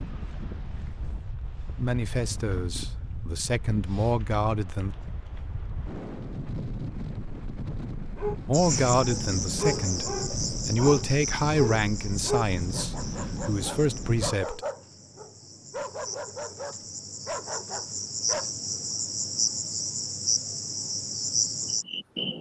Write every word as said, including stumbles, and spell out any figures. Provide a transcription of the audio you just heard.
Manifestos, the second more guarded than... More guarded than the second, and you will take high rank in science, who is first precept.